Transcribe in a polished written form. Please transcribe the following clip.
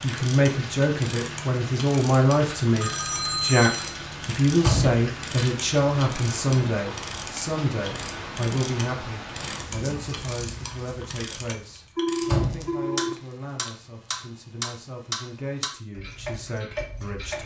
You can make a joke of it when it is all my life to me. Jack, if you will say that it shall happen someday, I will be happy. I don't suppose it will ever take place, but I think I ought to allow myself to consider myself as engaged to you, she said, rich